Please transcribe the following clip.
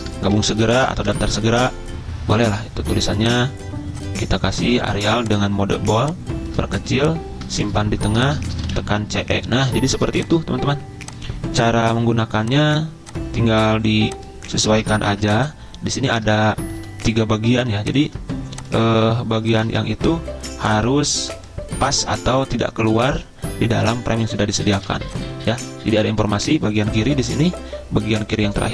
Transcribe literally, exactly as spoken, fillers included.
gabung segera atau daftar segera, bolehlah itu tulisannya. Kita kasih Arial dengan mode bold, perkecil, simpan di tengah, tekan C E. Nah, jadi seperti itu teman-teman. Cara menggunakannya tinggal disesuaikan aja. Di sini ada tiga bagian ya. Jadi eh, bagian yang itu harus pas atau tidak keluar di dalam frame yang sudah disediakan ya. Jadi ada informasi bagian kiri di sini, bagian kiri yang terakhir